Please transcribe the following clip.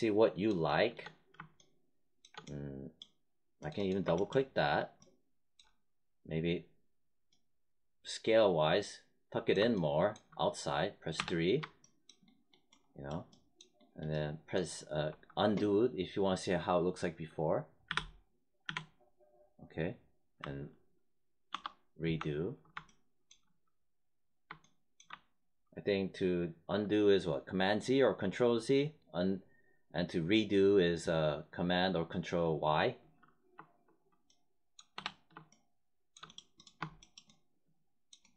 see what you like. I can even double click that. Maybe scale wise, tuck it in more outside, press 3, you know, and then press undo if you want to see how it looks like before. Okay, and redo. I think to undo is what? Command Z or Control Z, and to redo is Command or Control Y.